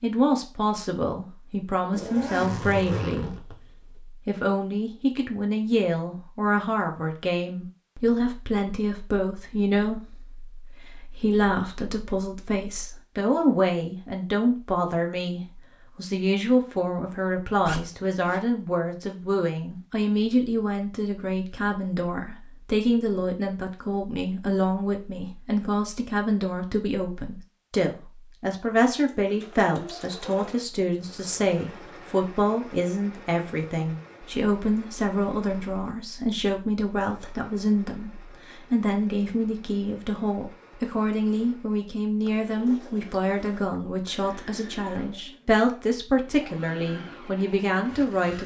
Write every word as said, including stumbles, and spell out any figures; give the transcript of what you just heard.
It was possible, he promised himself bravely, if only he could win a Yale or a Harvard game. "You'll have plenty of both, you know." He laughed at the puzzled face. "Go away, and don't bother me," was the usual form of her replies to his ardent words of wooing. I immediately went to the great cabin door, taking the lieutenant that called me along with me, and caused the cabin door to be opened. Still, as Professor Billy Phelps has taught his students to say, football isn't everything. She opened several other drawers and showed me the wealth that was in them, and then gave me the key of the hall. Accordingly, when we came near them, we fired a gun which shot as a challenge. Felt this particularly when he began to write